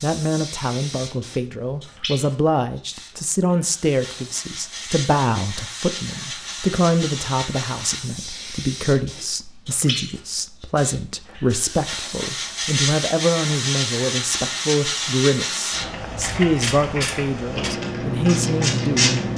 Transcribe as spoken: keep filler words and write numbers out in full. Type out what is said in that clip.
that man of talent, Barkilphedro, was obliged to sit on staircases, to bow to footmen, to climb to the top of the house at night, to be courteous, assiduous, pleasant, respectful, and to have ever on his muzzle a respectful grimace. Skills Barkilphedro's in hastening to do